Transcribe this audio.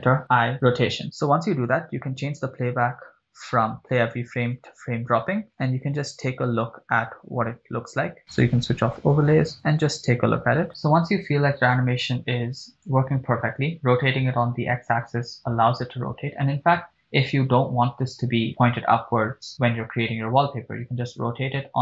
enter I rotation. So once you do that, you can change the playback from play every frame to frame dropping, and you can just take a look at what it looks like. So you can switch off overlays and just take a look at it. So once you feel like your animation is working perfectly, rotating it on the x-axis allows it to rotate. And in fact, if you don't want this to be pointed upwards when you're creating your wallpaper, you can just rotate it on